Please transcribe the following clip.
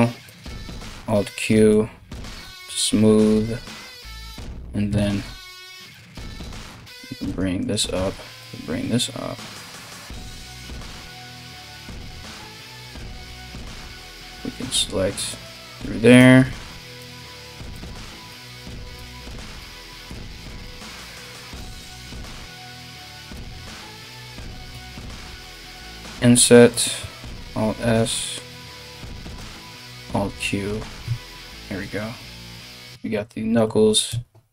Alt Q, smooth, and then bring this up, bring this up. We can select through there. Inset, Alt S, Alt Q. There we go. We got the knuckles